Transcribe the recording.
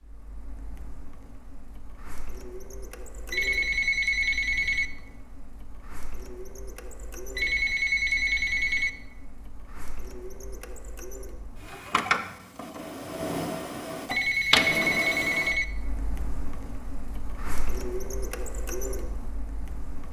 (no speech)